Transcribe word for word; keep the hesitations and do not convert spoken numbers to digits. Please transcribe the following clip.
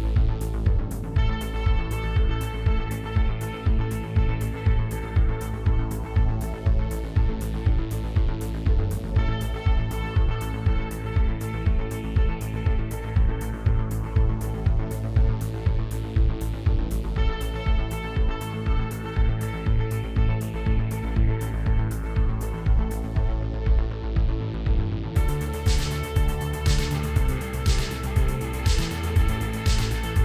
(no speech)